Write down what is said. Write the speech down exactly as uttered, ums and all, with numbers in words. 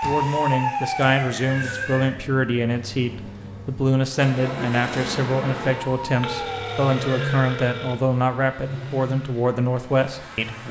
Toward morning the sky resumed its brilliant purity and its heat. The balloon ascended, and after several ineffectual attempts, fell into a current that, although not rapid, bore them toward the northwest.